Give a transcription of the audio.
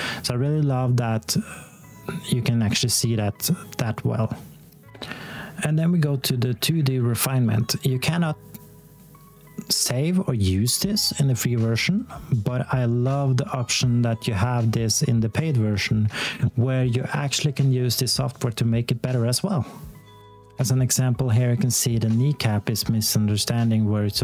So I really love that you can actually see that well. And then we go to the 2D refinement. You cannot save or use this in the free version, but I love the option that you have this in the paid version, where you actually can use this software to make it better as well. As an example, here you can see the kneecap is misunderstanding where it's